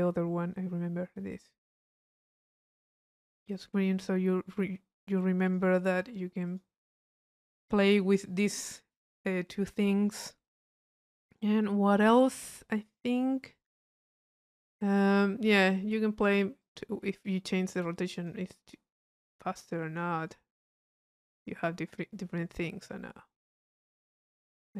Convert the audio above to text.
other one. I remember this. Just green, so you remember that you can play with these two things. And what else? I think, yeah, you can play if you change the rotation, is faster or not. You have different things. I know.